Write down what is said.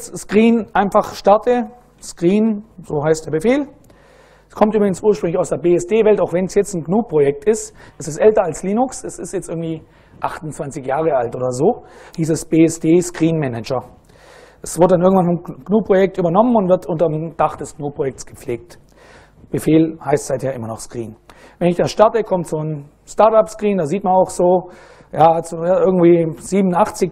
Screen einfach starte. Screen, so heißt der Befehl. Es kommt übrigens ursprünglich aus der BSD-Welt, auch wenn es jetzt ein GNU-Projekt ist. Es ist älter als Linux, es ist jetzt irgendwie 28 Jahre alt oder so, dieses BSD Screen Manager. Es wurde dann irgendwann vom GNU-Projekt übernommen und wird unter dem Dach des GNU-Projekts gepflegt. Befehl heißt seither immer noch Screen. Wenn ich das starte, kommt so ein Startup-Screen, da sieht man auch so, ja, irgendwie 87